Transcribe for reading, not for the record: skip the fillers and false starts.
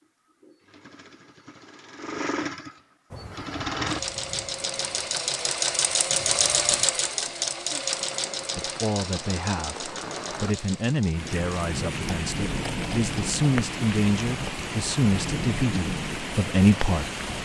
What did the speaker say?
All that they have, but if an enemy dare rise up against it, it is the soonest endangered, the soonest defeated of any part.